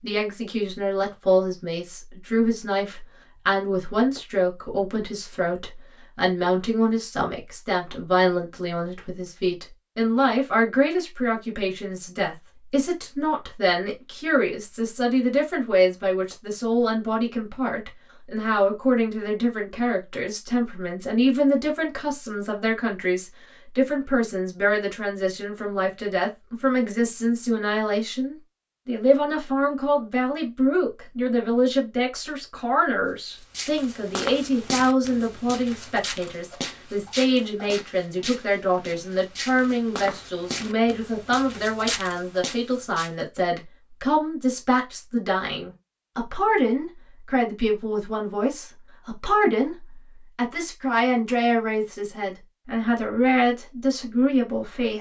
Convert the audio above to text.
The executioner let fall his mace, drew his knife, and with one stroke opened his throat, and mounting on his stomach, stamped violently on it with his feet. In life our greatest preoccupation is death. Is it not, then, curious to study the different ways by which the soul and body can part, and how, according to their different characters, temperaments, and even the different customs of their countries, different persons bear the transition from life to death, from existence to annihilation? They live on a farm called Valley Brook, near the village of Dexter's Corners. Think of the 80,000 applauding spectators, the sage matrons who took their daughters, and the charming vestals who made with the thumb of their white hands the fatal sign that said, "Come, dispatch the dying." "A pardon!" cried the people with one voice. "A pardon!" At this cry Andrea raised his head, and had a red, disagreeable face.